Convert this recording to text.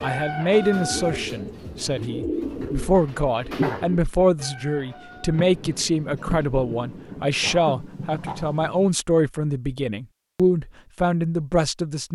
"I have made an assertion," said he, "before God and before this jury, to make it seem a credible one. I shall have to tell my own story from the beginning. The wound found in the breast of this